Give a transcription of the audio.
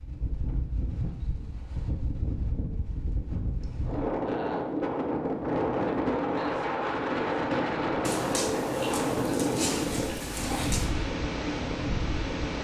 (no speech)